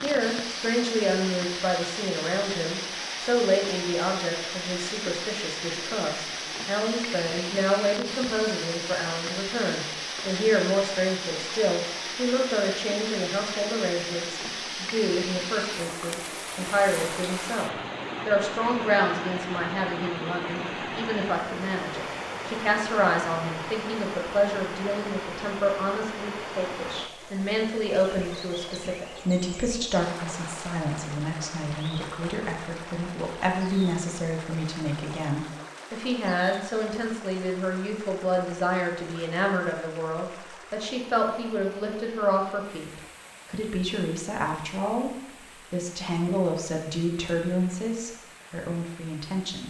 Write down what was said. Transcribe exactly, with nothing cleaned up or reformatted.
Here, strangely unmoved by the scene around him, so lately the object of his superstitious distrust, Alan's friend now waited composedly for Alan's return, and here, more strangely still, he looked on a change in the household arrangements, due, in the first instance, entirely to himself. There are strong grounds against my having him in London, even if I could manage it. She cast her eyes on him, thinking of the pleasure of dealing with a temper honestly coltish, and manfully opening to a specific. In the deepest darkness and silence of the next night, I made a greater effort than it will ever be necessary for me to make again. If he had, so intensely did her youthful blood desire to be enamored of the world, that she felt he would have lifted her off her feet. Could it be Teresa after all? This tangle of subdued turbulences, her own free intention,